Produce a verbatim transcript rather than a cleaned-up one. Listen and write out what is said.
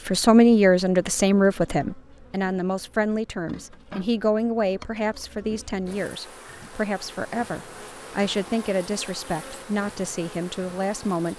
for so many years under the same roof with him, and on the most friendly terms, and he going away perhaps for these ten years, perhaps forever. I should think it a disrespect not to see him to the last moment